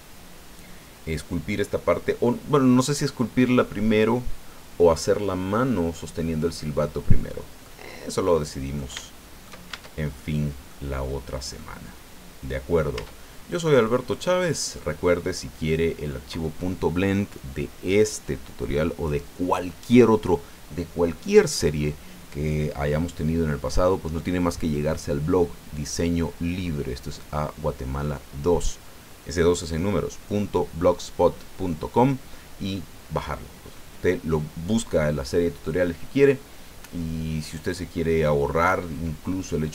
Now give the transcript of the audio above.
esculpir esta parte, o bueno, no sé si esculpirla primero o hacer la mano sosteniendo el silbato primero. Eso lo decidimos, en fin, la otra semana. De acuerdo. Yo soy Alberto Chávez. Recuerde, si quiere el archivo .blend de este tutorial o de cualquier otro, de cualquier serie que hayamos tenido en el pasado, pues no tiene más que llegarse al blog Diseño Libre. Esto es a Guatemala 2. Ese 2 es en números, .blogspot.com, y bajarlo. Usted lo busca en la serie de tutoriales que quiere, y si usted se quiere ahorrar incluso el hecho